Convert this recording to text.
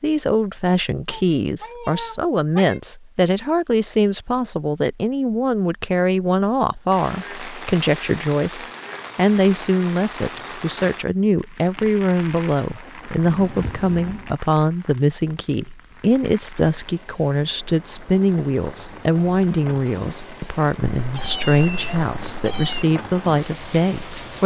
These old-fashioned keys are so immense that it hardly seems possible that any one would carry one off far, conjectured Joyce, and they soon left it, to search anew every room below, in the hope of coming upon the missing key. In its dusky corners stood spinning wheels and winding reels, apartment in the strange house that received the light of day.